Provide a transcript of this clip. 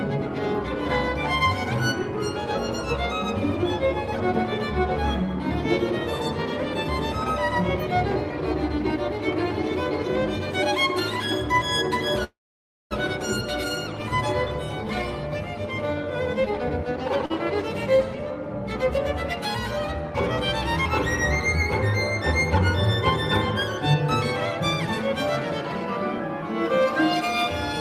(no speech)